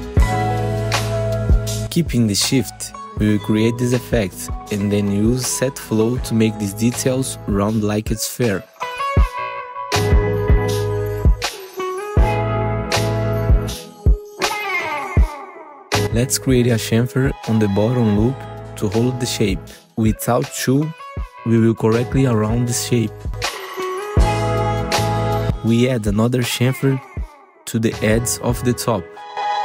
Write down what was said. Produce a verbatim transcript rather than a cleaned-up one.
Keeping the shift, we will create this effect and then use set flow to make these details round like a sphere. Let's create a chamfer on the bottom loop to hold the shape. Without tool, we will correctly around the shape. We add another chamfer to the edge of the top.